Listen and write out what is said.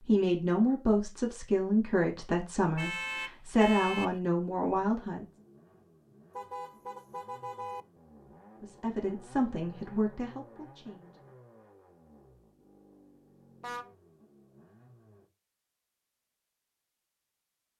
He made no more boasts of skill and courage that summer, set out on no more wild hunts. It was evident something had worked a helpful change.